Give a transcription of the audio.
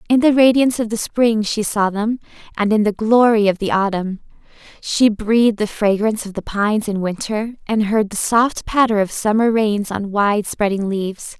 In the radiance of the spring she saw them, and in the glory of the autumn. She breathed the fragrance of the pines in winter, and heard the soft patter of summer rains on wide-spreading leaves.